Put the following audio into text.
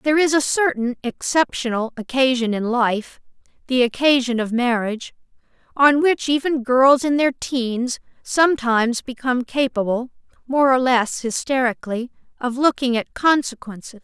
There is a certain exceptional occasion in life, the occasion of marriage, on which even girls in their teens sometimes become capable, more or less hysterically, of looking at consequences.